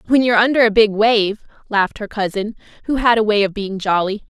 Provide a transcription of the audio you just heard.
"When you're under a big wave," laughed her cousin, who had a way of being jolly.